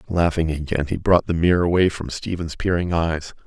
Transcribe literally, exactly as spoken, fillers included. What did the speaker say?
Laughing again, he brought the mirror away from Stephen's peering eyes.